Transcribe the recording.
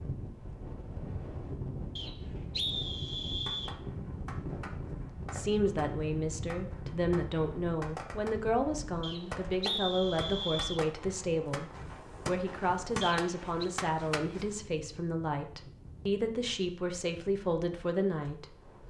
Seems that way, mister, to them that don't know. When the girl was gone, the big fellow led the horse away to the stable, where he crossed his arms upon the saddle and hid his face from the light. See that the sheep were safely folded for the night,